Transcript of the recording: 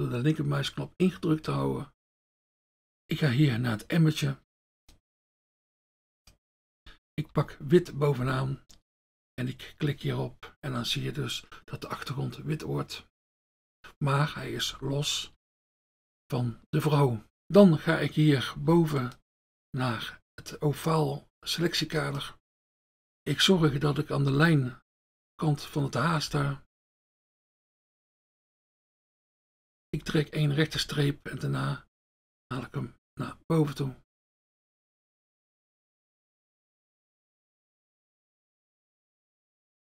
de linkermuisknop ingedrukt te houden. Ik ga hier naar het emmertje. Ik pak wit bovenaan en ik klik hierop en dan zie je dus dat de achtergrond wit wordt. Maar hij is los van de vrouw. Dan ga ik hier boven naar het ovaal selectiekader. Ik zorg dat ik aan de lijnkant van het H sta. Ik trek één rechte streep en daarna haal ik hem naar boven toe.